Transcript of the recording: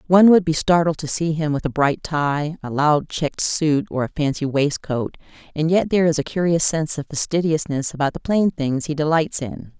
One would be startled to see him with a bright tie, a loud checked suit, or a fancy waistcoat, and yet there is a curious sense of fastidiousness about the plain things he delights in.